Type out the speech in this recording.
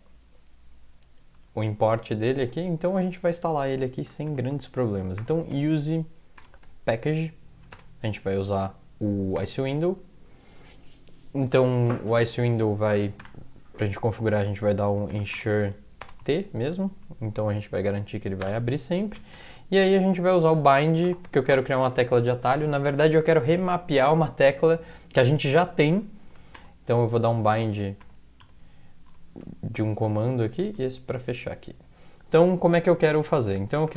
o import dele aqui, então a gente vai instalar ele aqui sem grandes problemas. Então use package, a gente vai usar o IceWindow. Então o IceWindow vai, para a gente configurar, a gente vai dar um ensure T mesmo, então a gente vai garantir que ele vai abrir sempre. E aí a gente vai usar o bind, porque eu quero criar uma tecla de atalho. Na verdade eu quero remapear uma tecla que a gente já tem. Então eu vou dar um bind de um comando aqui e esse para fechar aqui. Então como é que eu quero fazer? Então